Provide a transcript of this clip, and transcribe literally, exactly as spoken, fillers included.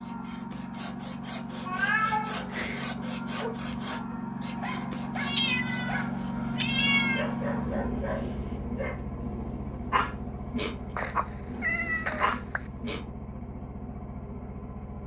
(no speech)